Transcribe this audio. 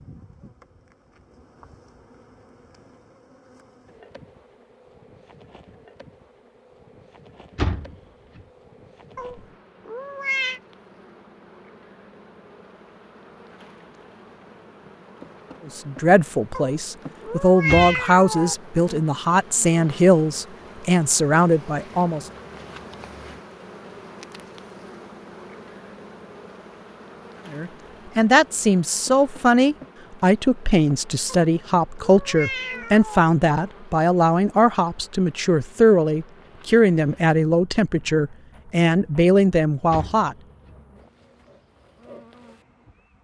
This dreadful place, with old log houses built in the hot sand hills and surrounded by almost and that seems so funny. I took pains to study hop culture and found that by allowing our hops to mature thoroughly, curing them at a low temperature, and baling them while hot,